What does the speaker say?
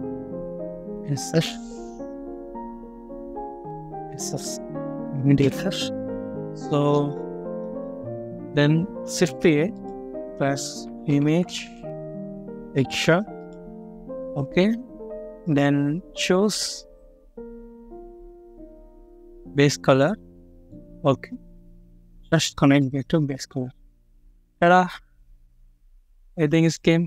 مننساش ندير سيرش. So then shift A, press image, picture, okay, then choose base color, okay, just connect it to base color. Ta-da! Everything is came.